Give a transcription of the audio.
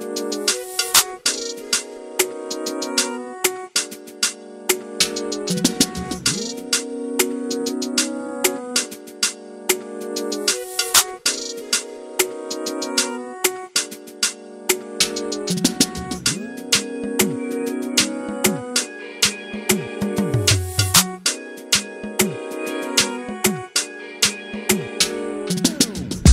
(no speech)